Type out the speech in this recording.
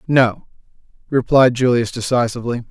No, replied Julius decisively.